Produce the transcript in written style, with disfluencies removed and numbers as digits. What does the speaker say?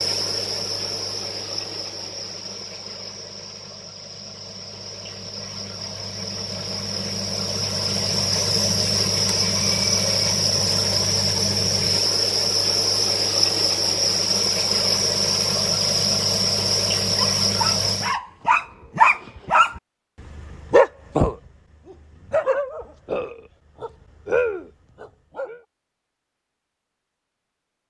(no speech)